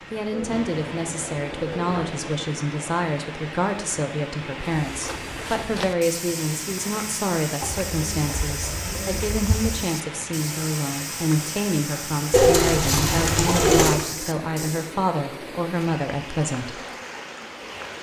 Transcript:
He had intended, if necessary, to acknowledge his wishes and desires with regard to Sylvia to her parents, but for various reasons he was not sorry that circumstances had given him the chance of seeing her alone and obtaining her promise to marry him without being obliged to tell either her father or her mother at present.